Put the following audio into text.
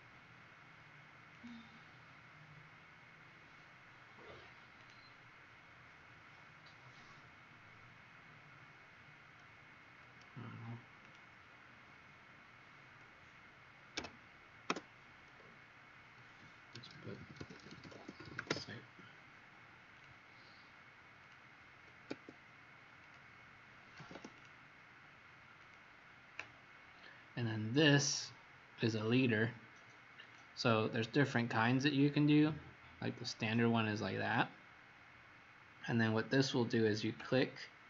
Let's put site. And then this is a leader. So there's different kinds that you can do. Like the standard one is like that. And then what this will do is you click